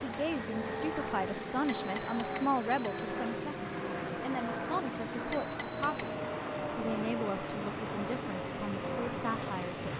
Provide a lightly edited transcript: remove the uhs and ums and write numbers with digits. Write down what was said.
He gazed in stupefied astonishment on the small rebel for some seconds, and then called for support from Kafirs, for they enable us to look with indifference upon the cruel satires that